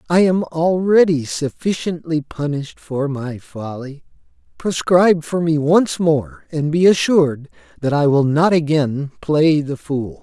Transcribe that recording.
I am already sufficiently punished for my folly. Prescribe for me once more, and be assured that I will not again play the fool.